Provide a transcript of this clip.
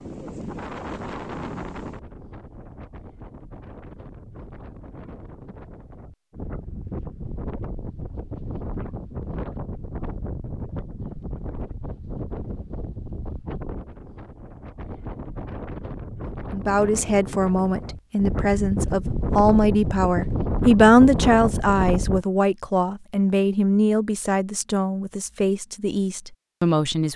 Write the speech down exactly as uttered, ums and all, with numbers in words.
Bowed his head for a moment in the presence of almighty power. He bound the child's eyes with white cloth and bade him kneel beside the stone with his face to the east. Emotion is